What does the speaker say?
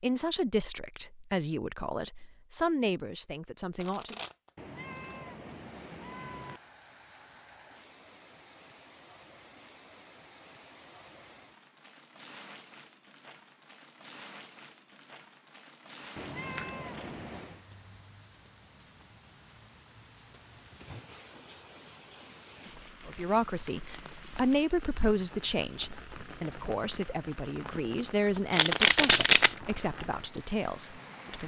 In such a district, as you would call it, some neighbors think that something ought to... bureaucracy. A neighbor proposes the change, and of course, if everybody agrees, there is an end of discussion, except about details.